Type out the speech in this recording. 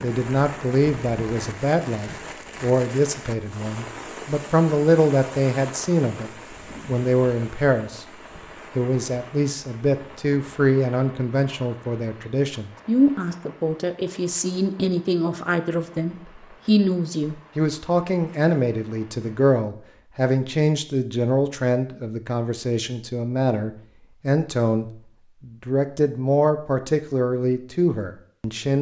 They did not believe that it was a bad life, or a dissipated one, but from the little that they had seen of it when they were in Paris, it was at least a bit too free and unconventional for their tradition. You asked the porter if he's seen anything of either of them. He knows you. He was talking animatedly to the girl, having changed the general trend of the conversation to a manner and tone directed more particularly to her. Shin